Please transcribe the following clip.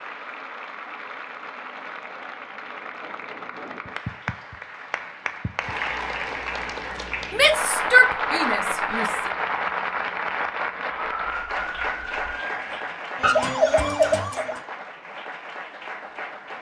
Mr. Penis, you see.